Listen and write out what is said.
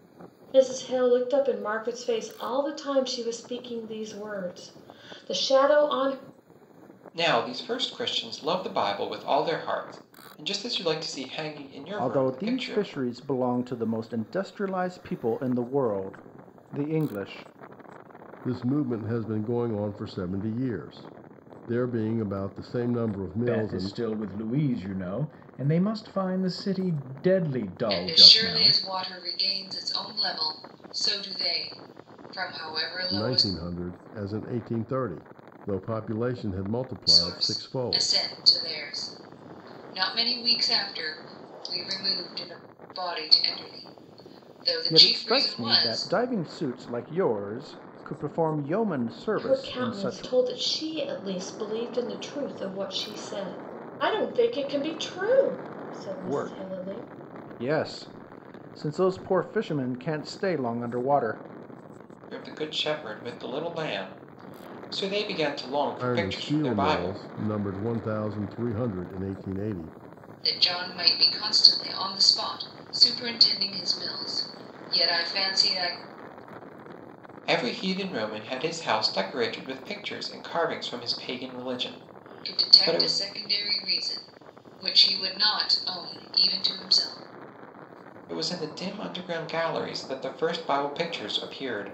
Mrs. Hale looked up in Margaret's face all the time she was speaking these words. The shadow on... Now, these first Christians loved the Bible with all their hearts, and just as you like to see hanging in your room... Although these fisheries belong to the most industrialized people in the world, the English. This movement has been going on for 70 years. There being about the same number of mills... Beth is still with Louise, you know, and they must find the city deadly dull and as surely as water regains its own level, so do they, from however low... 1900 as in 1830, though population had multiplied sixfold. Ascent to theirs. Not many weeks after, we removed in a body to Enderley. Though the chief reason was... that diving suits like yours could perform yeoman service in such... told that she at least believed in the truth of what she said. I don't think it can be true, said Mrs. Hilleley. Yes, since those poor fishermen can't stay long underwater. Of the Good Shepherd with the little lamb, so they began to long for pictures from their Bibles. Numbered 1,300 in 1880. That John might be constantly on the spot, superintending his mills. Yet I fancied Every heathen Roman had his house decorated with pictures and carvings from his pagan religion. Could detect a secondary reason, which he would not own even to himself. It was in the dim underground galleries that the first Bible pictures appeared.